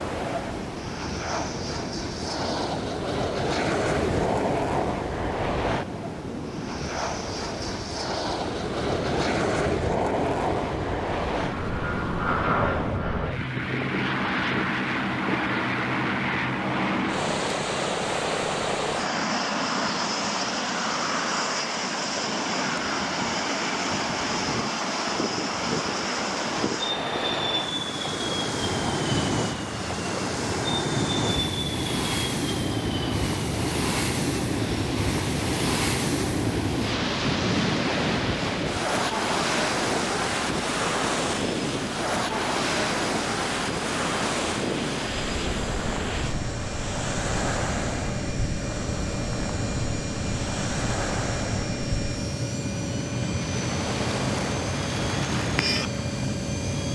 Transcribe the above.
(no speech)